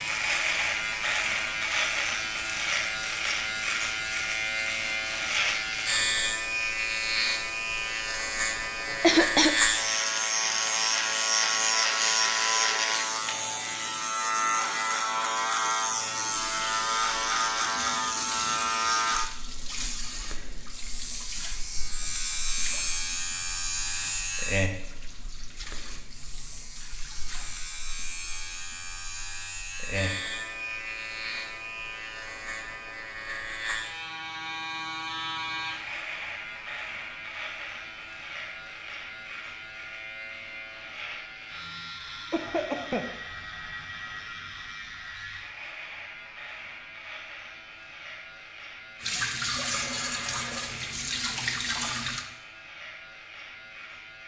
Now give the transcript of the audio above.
Eh. Eh.